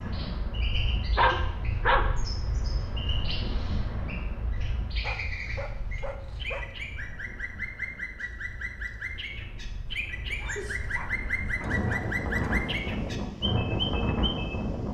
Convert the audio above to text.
(no speech)